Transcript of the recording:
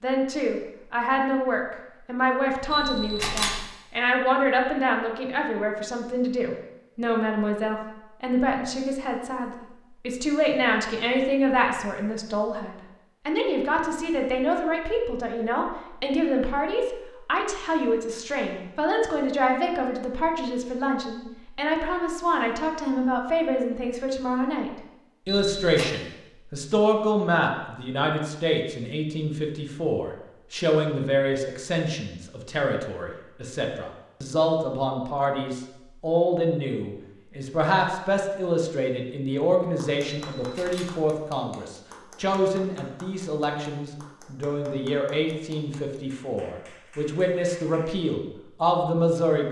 Then, too, I had no work, and my wife taunted me with that, and I wandered up and down looking everywhere for something to do. No, mademoiselle, and the Breton shook his head sadly. It's too late now to get anything of that sort in this dull head. And then you've got to see that they know the right people, don't you know, and give them parties? I tell you it's a strain. Valen's going to drive Vic over to the Partridges for luncheon, and I promised Swan I'd talk to him about favors and things for tomorrow night. Illustration. Historical map of the United States in 1854, showing the various extensions of territory, etc. Result upon parties, old and new, is perhaps best illustrated in the organization of the 34th Congress, chosen at these elections during the year 1854, which witnessed the repeal of the Missouri